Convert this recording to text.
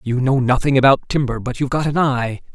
You know nothing about timber, but you've got an eye.